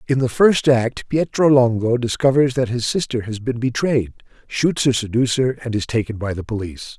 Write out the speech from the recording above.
In the first act, Pietro Longo discovers that his sister has been betrayed, shoots her seducer, and is taken by the police.